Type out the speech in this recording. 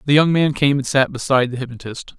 The young man came and sat beside the hypnotist.